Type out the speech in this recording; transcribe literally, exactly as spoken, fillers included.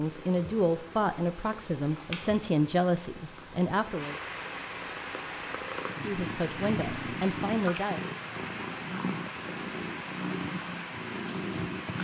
in a duel fought in a paroxysm of sentient jealousy, and afterwards through his coach window, and finally died.